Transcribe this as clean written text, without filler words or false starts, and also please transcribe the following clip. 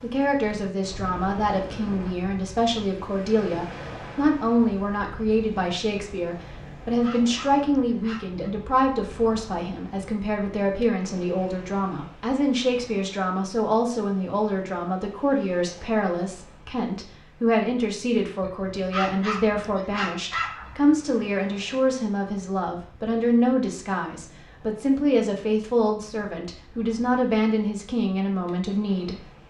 The characters of this drama, that of King Lear and especially of Cordelia, not only were not created by Shakespeare, but have been strikingly weakened and deprived of force by him as compared with their appearance in the older drama. As in Shakespeare's drama, so also in the older drama, the courtiers Perillus, Kent, who had interceded for Cordelia and was therefore banished, comes to Lear and assures him of his love, but under no disguise, but simply as a faithful old servant who does not abandon his king in a moment of need.